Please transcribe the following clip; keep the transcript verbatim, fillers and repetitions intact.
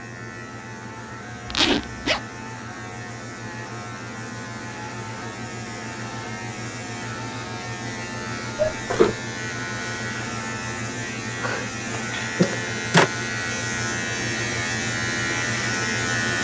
(no speech)